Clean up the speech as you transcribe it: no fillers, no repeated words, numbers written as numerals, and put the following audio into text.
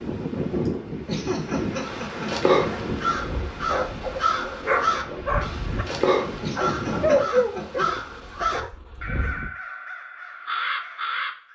(no speech)